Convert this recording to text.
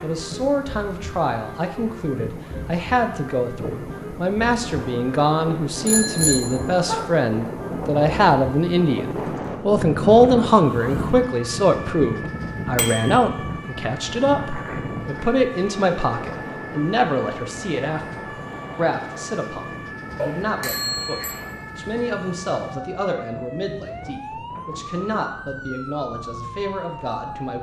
But a sore time of trial I concluded I had to go through, my master being gone, who seemed to me the best friend that I had of an Indian. Both in cold and hunger, and quickly so it proved, I ran out and catched it up, and put it into my pocket, and never let her see it after. Raft to sit upon, I did not let my foot, which many of themselves at the other end were midnight deep, which cannot but be acknowledged as a favor of God to my